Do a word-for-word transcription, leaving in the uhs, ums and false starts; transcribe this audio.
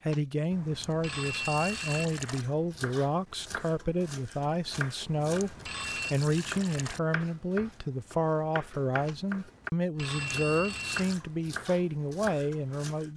Had he gained this arduous height, only to behold the rocks carpeted with ice and snow, and reaching interminably to the far-off horizon, it was observed seemed to be fading away in remote